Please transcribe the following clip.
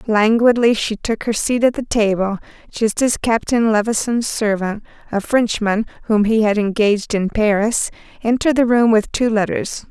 Languidly she took her seat at the table, just as Captain Levison's servant, a Frenchman whom he had engaged in Paris, entered the room with 2 letters.